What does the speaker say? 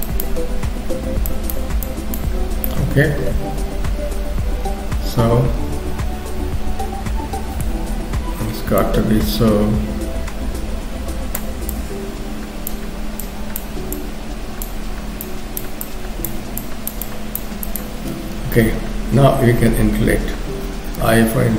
Okay, so it's got to be so. Okay, now you can inflate. I for